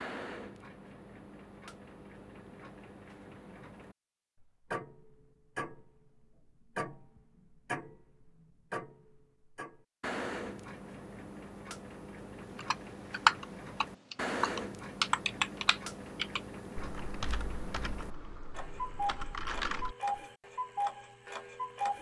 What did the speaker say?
(no speech)